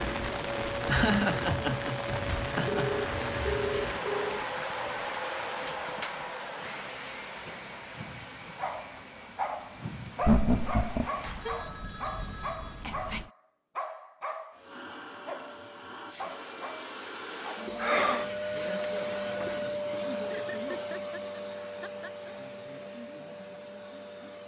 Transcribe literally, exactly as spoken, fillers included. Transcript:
(no speech)